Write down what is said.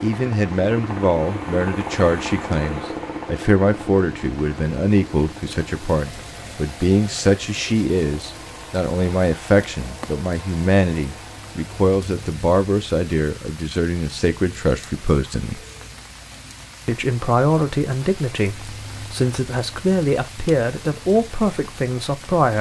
Even had Madame Duval merited the charge she claims, I fear my fortitude would have been unequal to such a part. But being such as she is, not only my affection, but my humanity recoils at the barbarous idea of deserting the sacred trust reposed in me. In priority and dignity, since it has clearly appeared that all perfect things are prior